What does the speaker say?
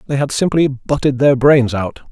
They had simply butted their brains out.